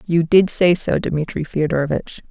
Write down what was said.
You did say so, Dmitry Fyodorovich.